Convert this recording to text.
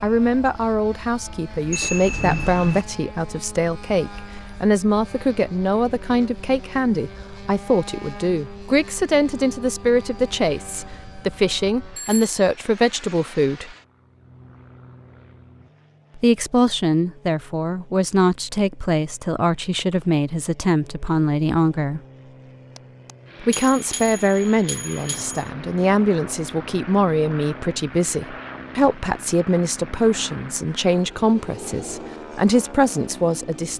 I remember our old housekeeper used to make that Brown Betty out of stale cake, and as Martha could get no other kind of cake handy, I thought it would do. Griggs had entered into the spirit of the chase, the fishing, and the search for vegetable food. The expulsion, therefore, was not to take place till Archie should have made his attempt upon Lady Ongar. We can't spare very many, you understand, and the ambulances will keep Maury and me pretty busy. Help Patsy administer potions and change compresses, and his presence was a distinct